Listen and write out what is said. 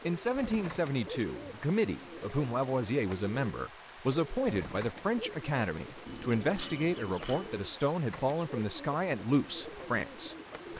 In 1772, a committee, of whom Lavoisier was a member, was appointed by the French Academy to investigate a report that a stone had fallen from the sky at Luce, France.